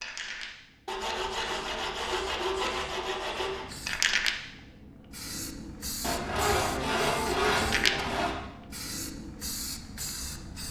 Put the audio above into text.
(no speech)